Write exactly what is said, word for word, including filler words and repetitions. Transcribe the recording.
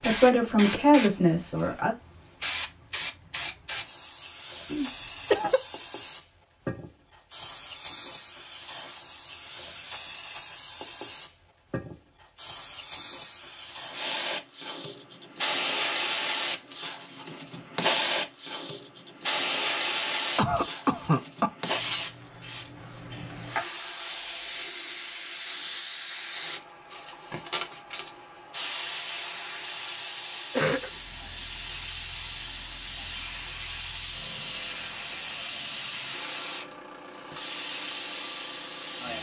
but whether from carelessness or other.